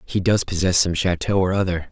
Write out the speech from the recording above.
He does possess some chateau or other.